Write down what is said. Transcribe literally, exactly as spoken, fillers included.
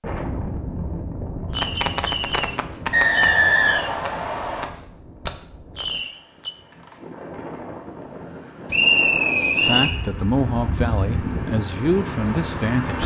fact that the Mohawk Valley, as viewed from this vantage